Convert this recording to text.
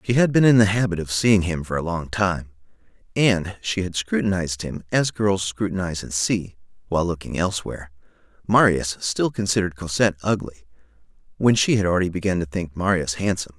He had been in the habit of seeing him for a long time, and she had scrutinized him as girls scrutinize and see while looking elsewhere. Marius still considered Cosette ugly, when she had already begun to think Marius handsome.